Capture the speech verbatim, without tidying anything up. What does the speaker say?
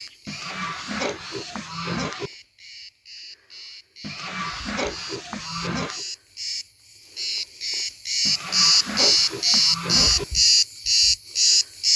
(no speech)